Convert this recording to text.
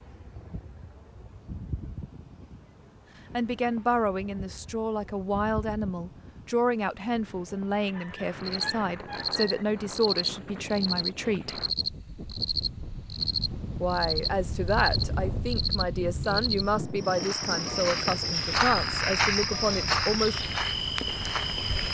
and began burrowing in the straw like a wild animal, drawing out handfuls and laying them carefully aside, so that no disorder should betray my retreat. Why, as to that, I think, my dear son, you must be by this time so accustomed to plants as to look upon it almost